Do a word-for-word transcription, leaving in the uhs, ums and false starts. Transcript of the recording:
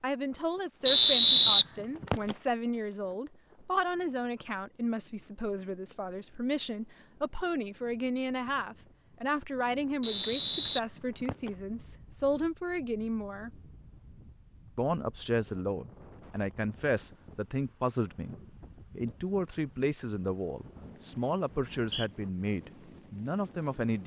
I've been told that Sir Francis Austen, when seven years old, bought on his own account, it must be supposed with his father's permission, a pony for a guinea and a half, and after riding him with great success for two seasons, sold him for a guinea more. Gone upstairs alone, and I confess the thing puzzled me. In two or three places in the wall, small apertures had been made, none of them of any